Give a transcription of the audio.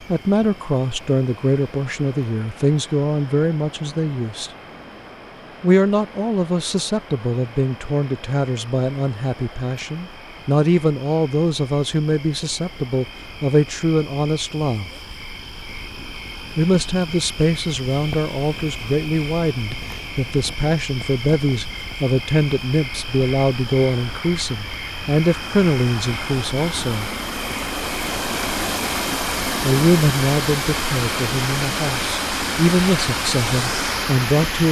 At Manor Cross, during the greater portion of the year, things go on very much as they used. We are not all of us susceptible of being torn to tatters by an unhappy passion, not even all those of us who may be susceptible of a true and honest love. We must have the spaces round our altars greatly widened, if this passion for bevies of attendant nymphs be allowed to go on increasing, and if crinolines increase also. A room had now been prepared for him in the house, even Wessex sent him, and brought to